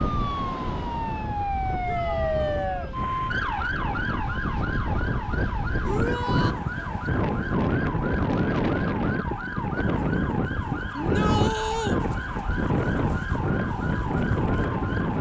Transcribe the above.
(no speech)